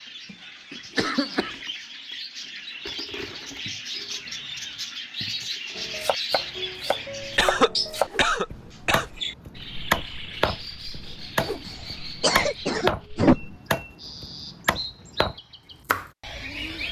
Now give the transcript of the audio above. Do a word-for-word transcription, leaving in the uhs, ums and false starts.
(no speech)